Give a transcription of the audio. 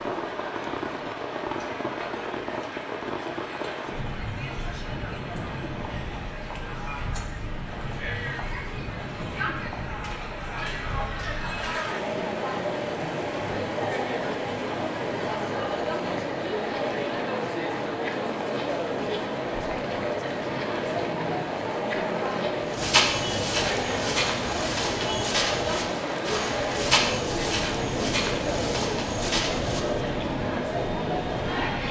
(no speech)